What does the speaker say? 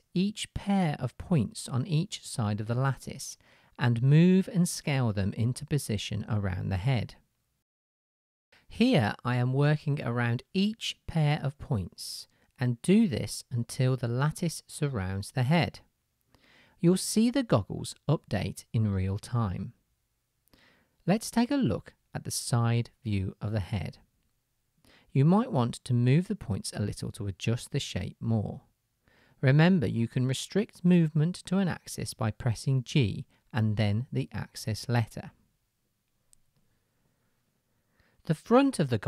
each pair of points on each side of the lattice and move and scale them into position around the head. Here I am working around each pair of points and do this until the lattice surrounds the head. You'll see the goggles update in real time. Let's take a look at the side view of the head. You might want to move the points a little to adjust the shape more. Remember, you can restrict movement to an axis by pressing G and then the axis letter. The front of the